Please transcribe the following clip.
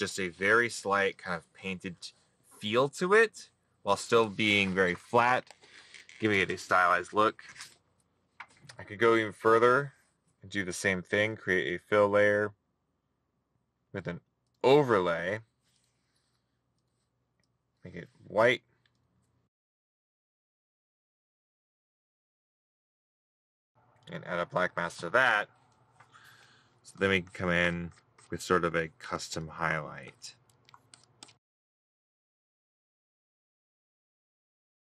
just a very slight kind of painted feel to it, while still being very flat, giving it a stylized look. I could go even further and do the same thing, create a fill layer with an overlay, make it white. And add a black mask to that. So then we can come in with sort of a custom highlight.